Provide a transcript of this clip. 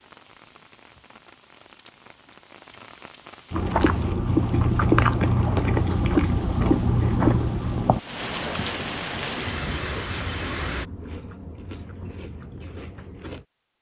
(no speech)